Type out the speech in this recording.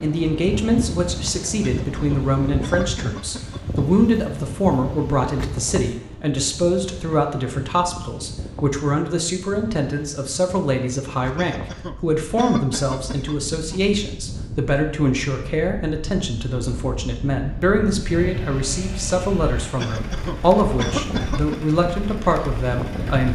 in the engagements which succeeded between the Roman and French troops, the wounded of the former were brought into the city and disposed throughout the different hospitals, which were under the superintendence of several ladies of high rank, who had formed themselves into associations, the better to ensure care and attention to those unfortunate men. During this period I received several letters from them, all of which, though reluctant to part with them, I